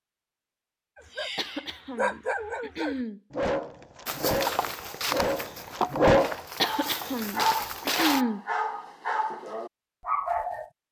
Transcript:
(no speech)